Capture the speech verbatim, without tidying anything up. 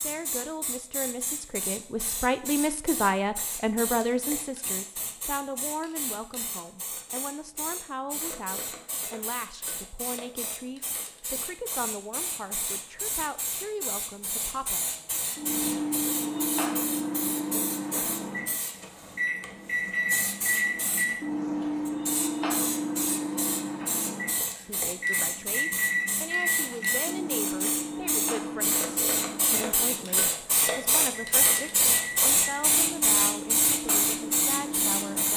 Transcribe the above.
There, good old Mister and Missus Cricket, with sprightly Miss Keziah and her brothers and sisters, found a warm and welcome home. And when the storm howled without and lashed the poor naked trees, the crickets on the warm hearth would chirp out cheery welcome to Papa. He begged her by trade, and as he was then a neighbor, they were good friends. Appointment was one of the first victims, and fell from the bough into the with a sad shower of